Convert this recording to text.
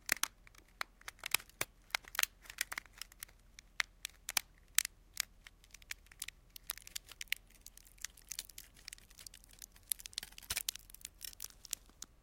(no speech)